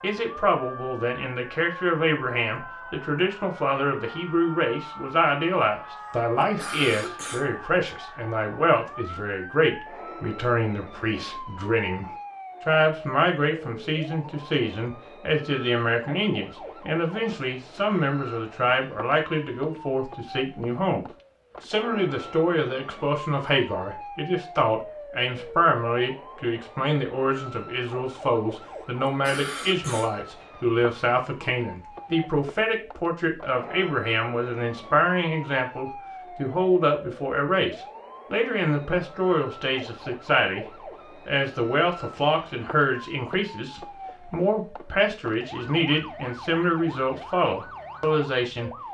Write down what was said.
Is it probable that in the character of Abraham, the traditional father of the Hebrew race, was idealized? Thy life is very precious, and thy wealth is very great, returning the priest, grinning. Tribes migrate from season to season, as did the American Indians, and eventually some members of the tribe are likely to go forth to seek new homes. Similarly to the story of the expulsion of Hagar, it is thought aims primarily to explain the origins of Israel's foes, the nomadic Ishmaelites who lived south of Canaan. The prophetic portrait of Abraham was an inspiring example to hold up before a race. Later in the pastoral stage of society, as the wealth of flocks and herds increases, more pasturage is needed and similar results follow. Civilization